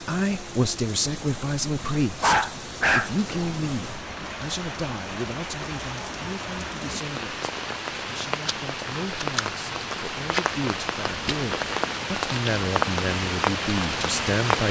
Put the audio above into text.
I was their sacrificial priest. If you kill me, I shall die without having done anything to deserve it. I shall have got no thanks for all the good that I did. What manner of men would you be to stand by